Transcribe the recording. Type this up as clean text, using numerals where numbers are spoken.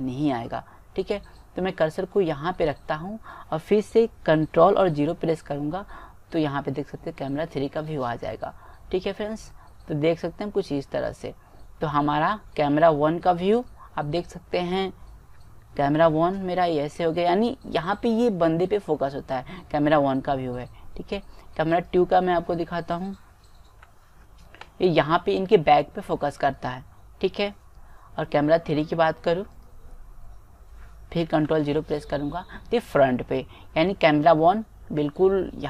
नहीं आएगा। ठीक है, तो मैं कर्सर को यहाँ पे रखता हूँ और फिर से कंट्रोल और 0 प्रेस करूँगा तो यहाँ पे देख सकते हैं कैमरा 3 का व्यू आ जाएगा। ठीक है फ्रेंड्स, तो देख सकते हैं कुछ इस तरह से। तो हमारा कैमरा 1 का व्यू आप देख सकते हैं, कैमरा 1 मेरा ऐसे हो गया, यानी यहाँ पे ये बंदे पे फोकस होता है, कैमरा 1 का व्यू है। ठीक है, कैमरा 2 का मैं आपको दिखाता हूँ, ये यहाँ पे इनके बैक पे फोकस करता है। ठीक है, और कैमरा 3 की बात करूँ, फिर कंट्रोल 0 प्रेस करूँगा तो फ्रंट पे, यानी कैमरा 1 बिल्कुल